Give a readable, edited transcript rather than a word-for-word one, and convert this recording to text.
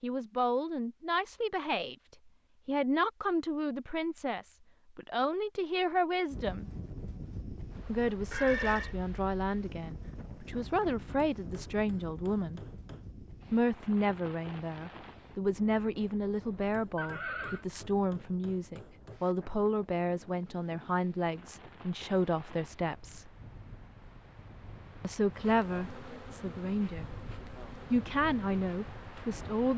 He was bold and nicely behaved. He had not come to woo the Princess, but only to hear her wisdom." Gerda was so glad to be on dry land again, but she was rather afraid of the strange old woman. Mirth never reigned there. There was never even a little bear ball, with the storm for music, while the polar bears went on their hind legs and showed off their steps. "So clever," said the reindeer. "You can, I know, twist all